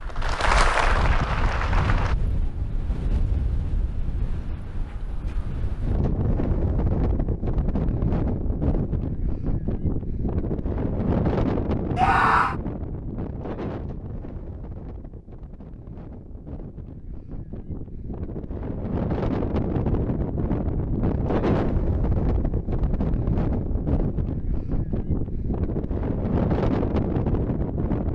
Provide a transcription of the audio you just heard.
(no speech)